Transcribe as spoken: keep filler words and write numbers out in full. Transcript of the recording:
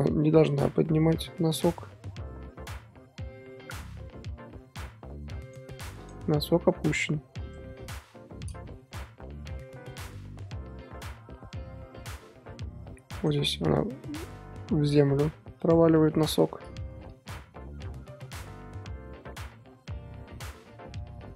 не должна поднимать носок. Носок опущен. Вот здесь она в землю проваливает носок.